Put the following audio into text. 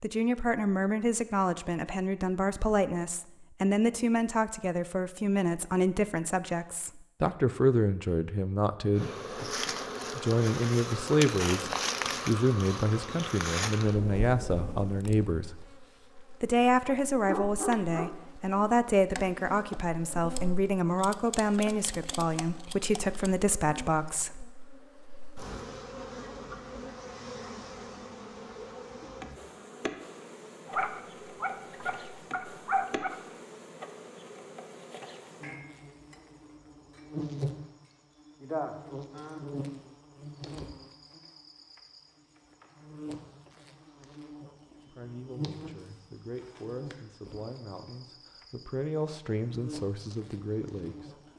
The junior partner murmured his acknowledgement of Henry Dunbar's politeness, and then the two men talked together for a few minutes on indifferent subjects. Doctor further enjoined him not to join in any of the slave raids usually made by his countrymen, the men of Nyassa, on their neighbors. The day after his arrival was Sunday, and all that day the banker occupied himself in reading a Morocco-bound manuscript volume, which he took from the dispatch box. Primeval nature, the great forests and sublime mountains, the perennial streams and sources of the Great Lakes,